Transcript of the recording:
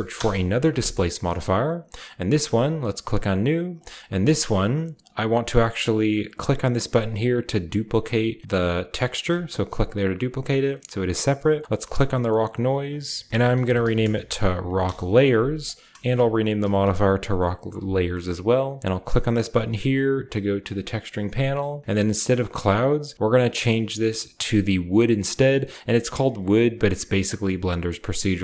search for another displace modifier, and this one, let's click on new, and this one, I want to actually click on this button here to duplicate the texture, so click there to duplicate it, so it is separate. Let's click on the rock noise, and I'm going to rename it to rock layers, and I'll rename the modifier to rock layers as well. And I'll click on this button here to go to the texturing panel. And then instead of clouds, we're going to change this to the wood instead. And it's called wood, but it's basically Blender's procedural